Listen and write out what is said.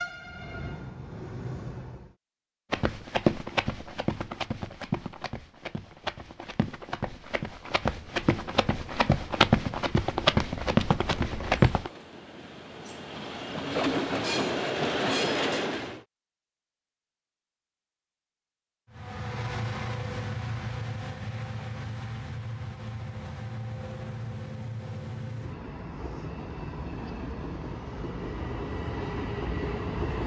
(no speech)